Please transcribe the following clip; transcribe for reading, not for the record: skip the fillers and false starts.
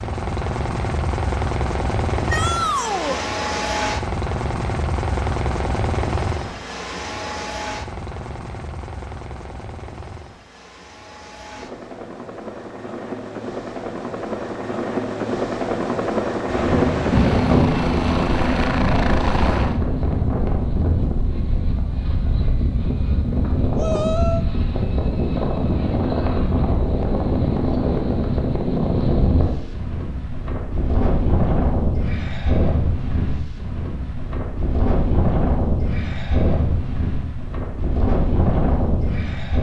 (no speech)